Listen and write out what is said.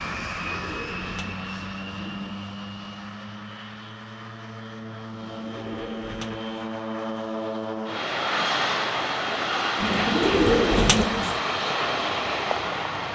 (no speech)